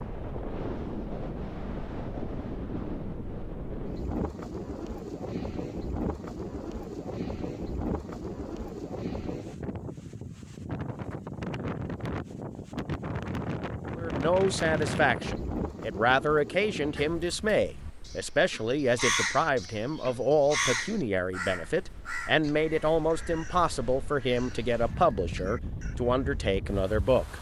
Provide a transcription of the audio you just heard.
No satisfaction. It rather occasioned him dismay, especially as it deprived him of all pecuniary benefit and made it almost impossible for him to get a publisher to undertake another book.